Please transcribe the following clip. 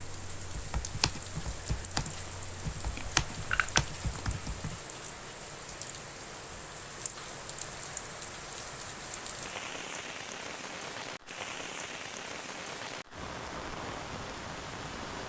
(no speech)